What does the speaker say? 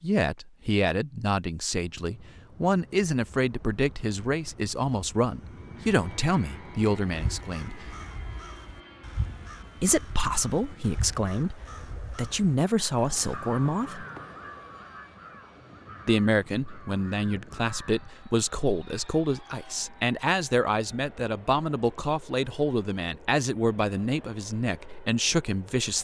Yet, he added, nodding sagely, one isn't afraid to predict his race is almost run. You don't tell me, the older man exclaimed. Is it possible, he exclaimed, that you never saw a silkworm moth? The American, when Lanyard clasped it, was cold as ice, and as their eyes met, that abominable cough laid hold of the man, as it were by the nape of his neck, and shook him viciously.